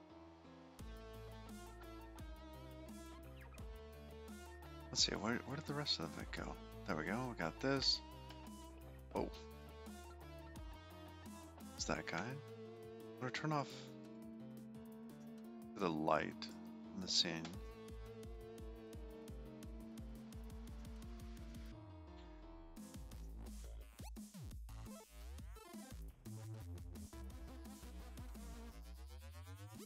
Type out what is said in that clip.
Let's see, where did the rest of it go? There we go, we got this. Oh. Is that guy? I'm gonna turn off the light in the scene.